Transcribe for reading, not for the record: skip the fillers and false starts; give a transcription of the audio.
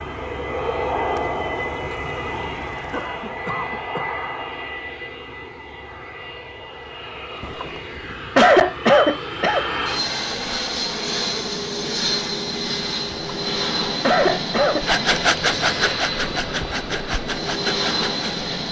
(no speech)